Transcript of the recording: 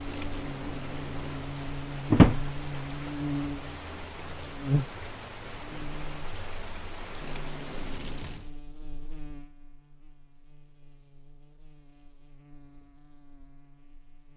(no speech)